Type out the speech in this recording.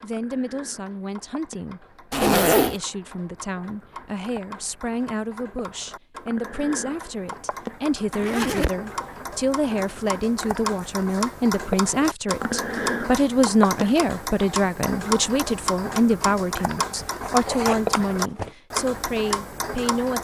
Then the middle son went hunting. As he issued from the town, a hare sprang out of a bush, and the prince after it, and hither and thither, till the hare fled into the watermill, and the prince after it. But it was not a hare, but a dragon, which waited for and devoured him. Or to want money. So pray, pay no attention